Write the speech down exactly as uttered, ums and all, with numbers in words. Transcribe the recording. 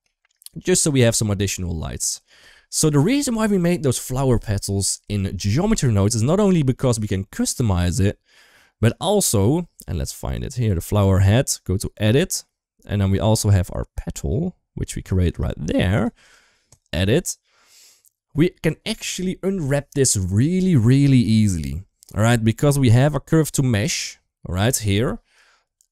just so we have some additional lights. So the reason why we made those flower petals in geometry nodes is not only because we can customize it, but also, and let's find it here, the flower head, go to edit, and then we also have our petal, which we create right there, edit. We can actually unwrap this really, really easily, all right, because we have a curve to mesh, all right, here.